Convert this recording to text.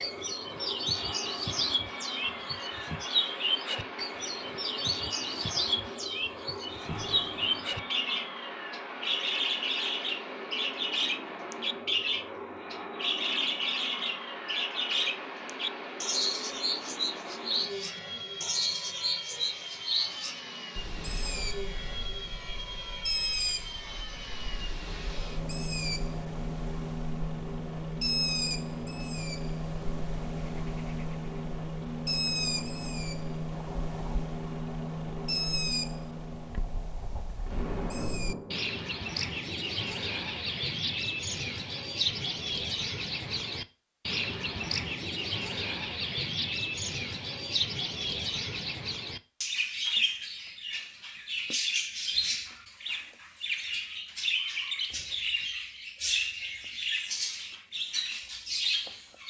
(no speech)